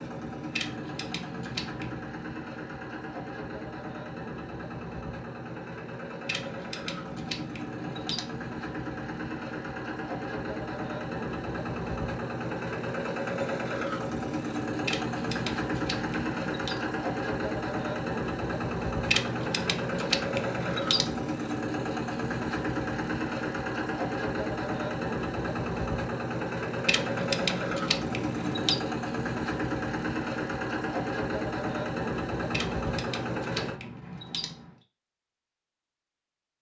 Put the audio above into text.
(no speech)